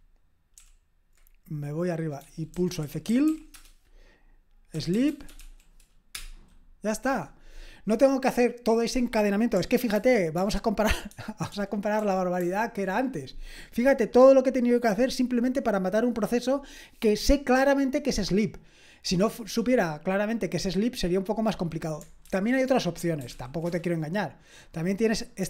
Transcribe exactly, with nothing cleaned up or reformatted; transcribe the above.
me voy arriba y pulso F kill, sleep, ya está. No tengo que hacer todo ese encadenamiento. Es que fíjate, vamos a comparar, vamos a comparar la barbaridad que era antes. Fíjate todo lo que he tenido que hacer simplemente para matar un proceso que sé claramente que es sleep. Si no supiera claramente que es sleep sería un poco más complicado. También hay otras opciones, tampoco te quiero engañar. También tienes